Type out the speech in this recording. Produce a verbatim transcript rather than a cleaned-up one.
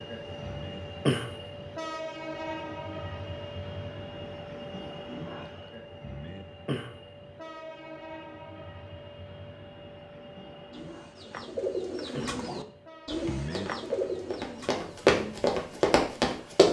(no speech)